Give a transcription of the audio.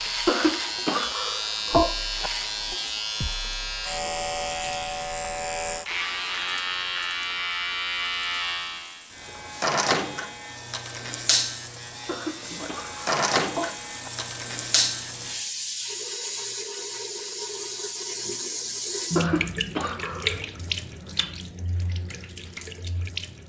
(no speech)